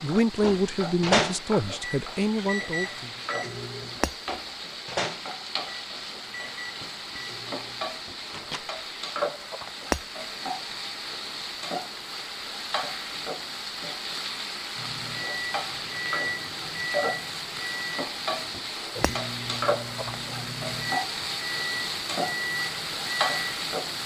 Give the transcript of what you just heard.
Gwynplaine would have been much astonished had anyone told him.